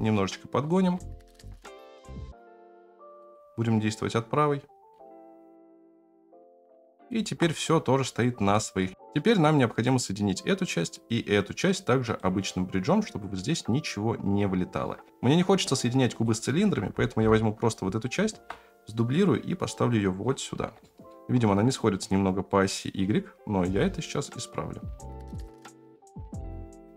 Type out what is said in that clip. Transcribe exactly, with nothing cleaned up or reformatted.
Немножечко подгоним. Будем действовать от правой. И теперь все тоже стоит на своих. Теперь нам необходимо соединить эту часть и эту часть также обычным бриджом, чтобы вот здесь ничего не вылетало. Мне не хочется соединять кубы с цилиндрами, поэтому я возьму просто вот эту часть, сдублирую и поставлю ее вот сюда. Видимо, она не сходится немного по оси Y, но я это сейчас исправлю.